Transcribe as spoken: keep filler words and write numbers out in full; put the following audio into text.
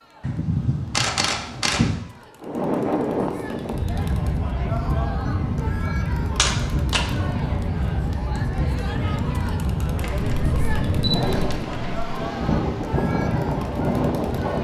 (no speech)